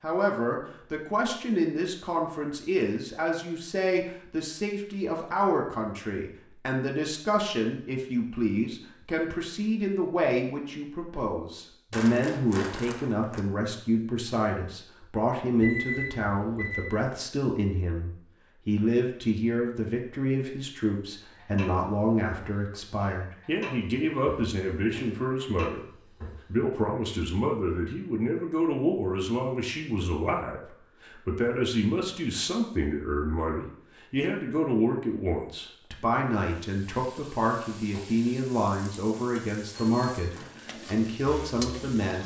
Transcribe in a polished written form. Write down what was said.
However, the question in this conference is, as you say, the safety of our country, and the discussion, if you please, can proceed in the way which you propose." The men who had taken up and rescued Brasidas brought him into the town with the breath still in him. He lived to hear of the victory of his troops, and not long after expired. Yet he gave up his ambition for his mother. Bill promised his mother that he would never go to war as long as she was alive, but that as he must do something to earn money, he had to go to work at once. By night, and took the part of the Athenian lines over against the market, and killed some of the men